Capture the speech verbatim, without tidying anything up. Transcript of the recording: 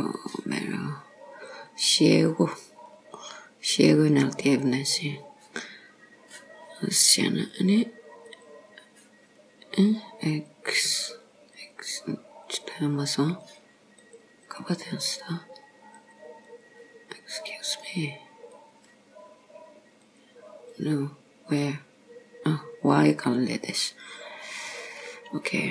pero ciego, ciego en el tiempo, sí. Siena ini X X çıtamazsın. Kapatıyorsun da. Excuse me. No, where? Ah, why can't let this? Okay.